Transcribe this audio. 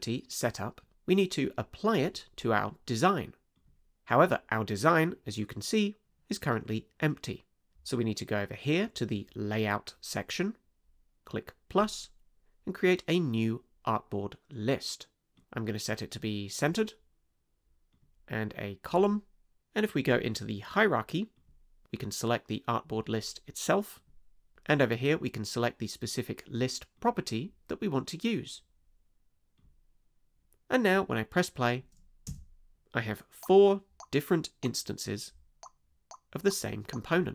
setup, we need to apply it to our design. However, our design, as you can see, is currently empty. So we need to go over here to the Layout section, click plus, and create a new artboard list. I'm going to set it to be centered, and a column. And if we go into the hierarchy, we can select the artboard list itself. And over here, we can select the specific list property that we want to use. And now when I press play, I have 4 different instances of the same component.